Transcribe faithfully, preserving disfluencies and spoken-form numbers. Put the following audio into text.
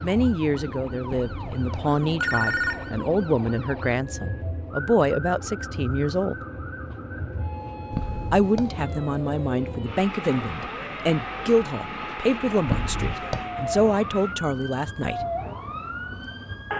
Many years ago, there lived in the Pawnee tribe an old woman and her grandson, a boy about sixteen years old. I wouldn't have them on my mind for the Bank of England and Guildhall, paved with Lombard Street, and so I told Charlie last night.